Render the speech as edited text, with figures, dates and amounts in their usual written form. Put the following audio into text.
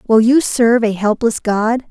Will you serve a helpless God?